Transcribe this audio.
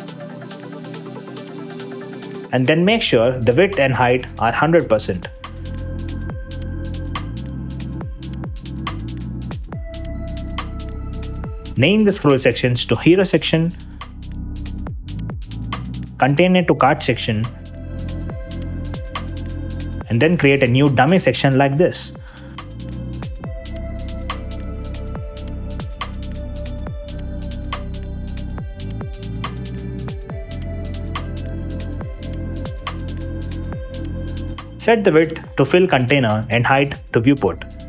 And then make sure the width and height are 100%. Name the scroll sections to Hero section, Container to Cart section, and then create a new dummy section like this. Set the width to fill container and height to viewport.